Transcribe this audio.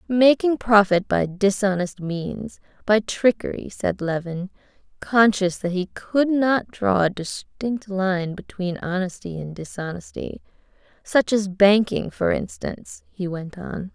Making profit by dishonest means, by trickery, said Levin, conscious that he could not draw a distinct line between honesty and dishonesty. Such as banking, for instance, he went on.